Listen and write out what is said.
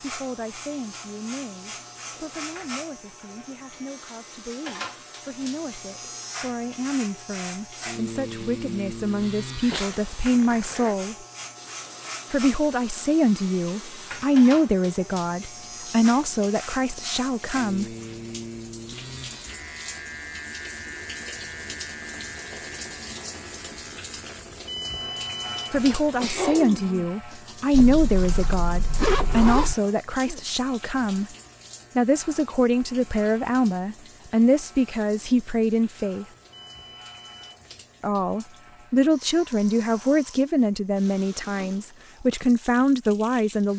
Behold, I say unto you, Nay. For if a man knoweth a thing, he hath no cause to believe, for he knoweth it. For I am infirm, and such wickedness among this people doth pain my soul. For behold, I say unto you, I know there is a God, and also that Christ shall come. For behold, I say unto you, I know there is a God, and also that Christ shall come. Now this was according to the prayer of Alma, and this because he prayed in faith. All little children do have words given unto them many times, which confound the wise, and the